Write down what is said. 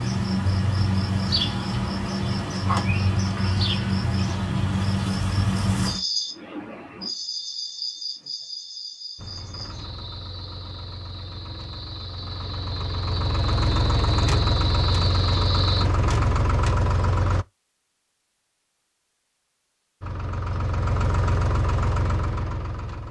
(no speech)